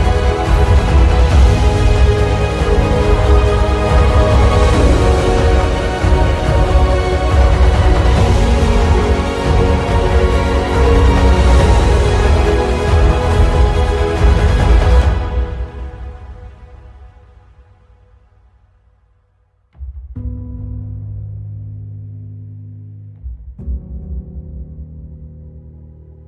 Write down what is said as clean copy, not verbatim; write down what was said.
(no speech)